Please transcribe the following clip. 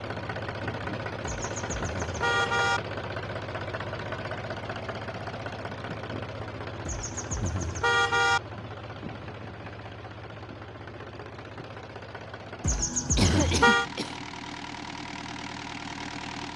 (no speech)